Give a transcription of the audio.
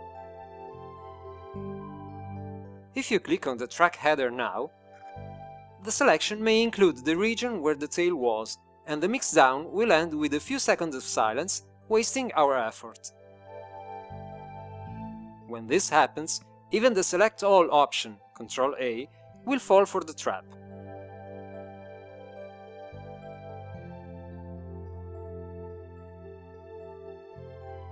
If you click on the track header now, the selection may include the region where the tail was, and the mixdown will end with a few seconds of silence, wasting our effort. When this happens, even the Select All option, Ctrl A, will fall for the trap.